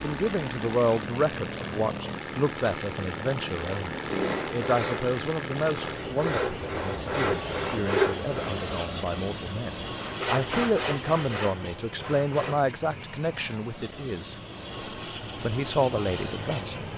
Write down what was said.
In giving to the world the record of what looked at as an adventure is, I suppose, one of the most wonderful and mysterious experiences ever undergone by mortal men. I feel it incumbent on me to explain what my exact connection with it is. When he saw the ladies advancing,